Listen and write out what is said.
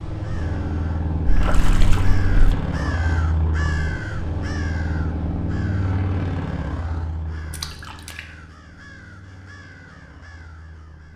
(no speech)